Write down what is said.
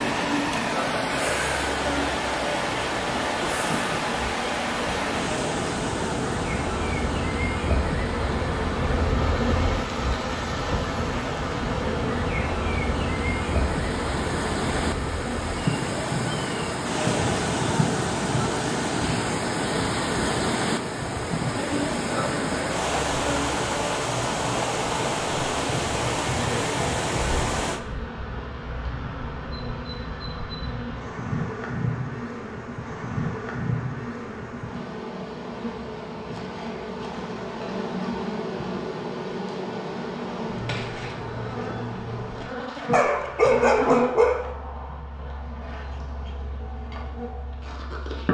(no speech)